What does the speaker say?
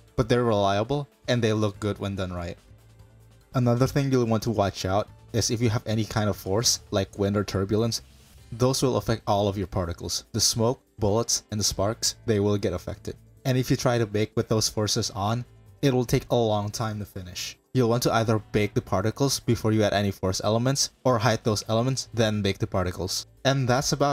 but they're reliable and they look good when done right. Another thing you'll want to watch out is if you have any kind of force, like wind or turbulence, those will affect all of your particles. The smoke, bullets, and the sparks, they will get affected. And if you try to bake with those forces on, it will take a long time to finish. You'll want to either bake the particles before you add any force elements, or hide those elements, then bake the particles. And that's about